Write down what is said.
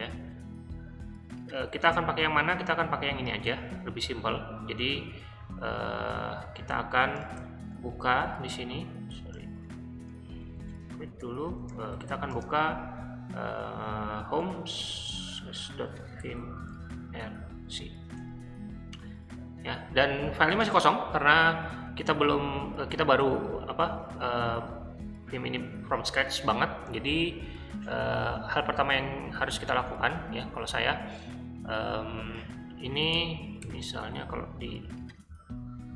Kita akan pakai yang mana? Kita akan pakai yang ini aja, lebih simpel. Jadi kita akan buka di sini. Klik dulu. Kita akan buka homes.finrc. Ya, dan file ini masih kosong karena kita baru Vim ini from scratch banget. Jadi hal pertama yang harus kita lakukan, ya, kalau saya ini misalnya kalau di